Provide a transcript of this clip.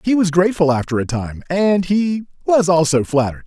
He was grateful after a time, and he was also flattered.